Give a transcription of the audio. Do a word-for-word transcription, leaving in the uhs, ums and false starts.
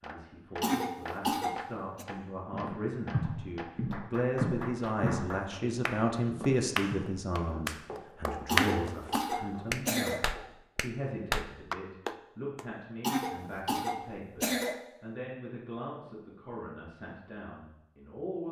as he falls to the left, starts into a half-risen attitude, glares with his eyes, lashes about him fiercely with his arms, and draws a phantom breath. He hesitated a bit, looked at me and back at his papers, and then with a glance at the coroner sat down. In all